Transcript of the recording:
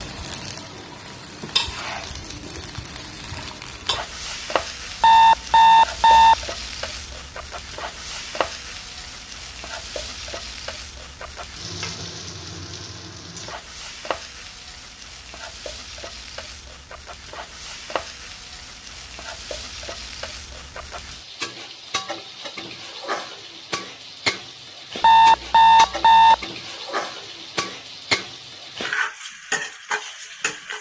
(no speech)